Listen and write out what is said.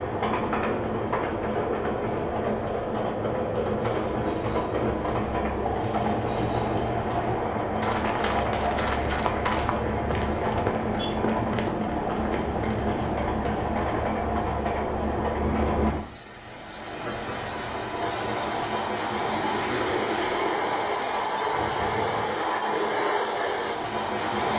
(no speech)